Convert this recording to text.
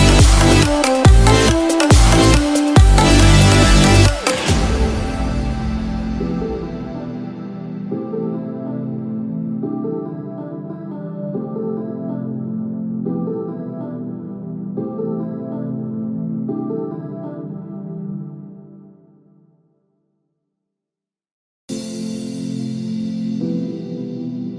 (no speech)